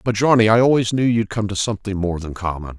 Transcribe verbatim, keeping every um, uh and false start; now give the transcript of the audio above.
But Johnny, I always knew you'd come to something more than common.